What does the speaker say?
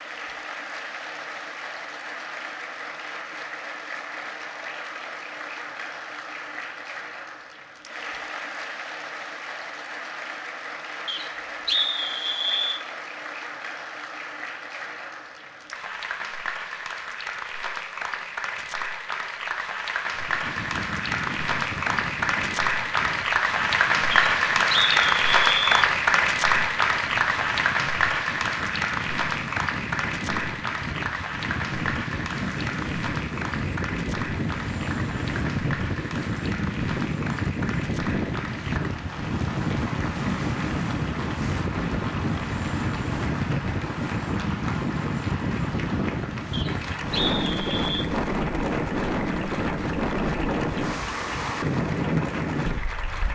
(no speech)